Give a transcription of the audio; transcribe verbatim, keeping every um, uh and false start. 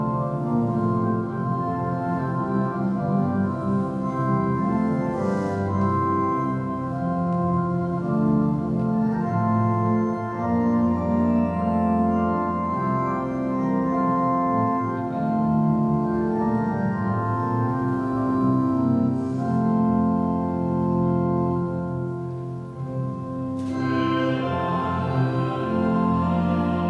(no speech)